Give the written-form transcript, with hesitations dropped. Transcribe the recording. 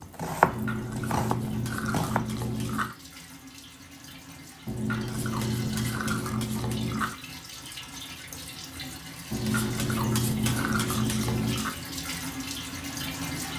(no speech)